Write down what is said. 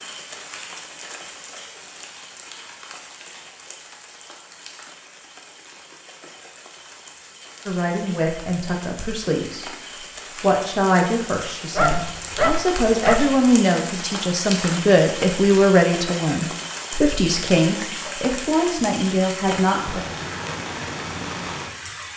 Provided with and tucked up her sleeves. "What shall I do first?" she said. "I suppose everyone we know could teach us something good if we were ready to learn." 50s came. If Florence Nightingale had not quit,